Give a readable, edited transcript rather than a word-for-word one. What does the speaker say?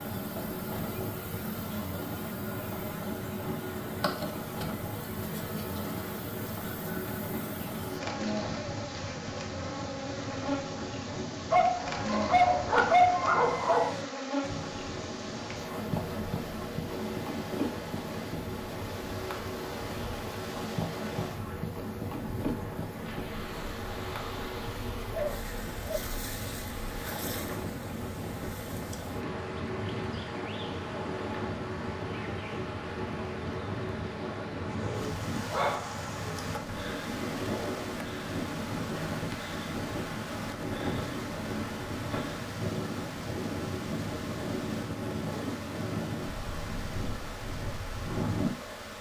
(no speech)